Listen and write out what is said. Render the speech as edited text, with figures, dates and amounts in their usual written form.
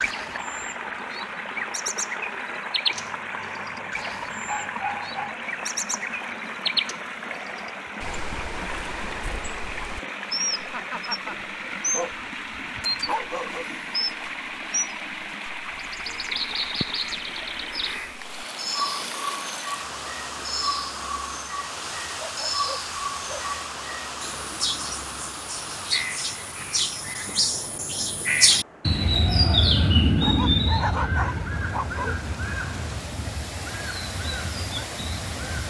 (no speech)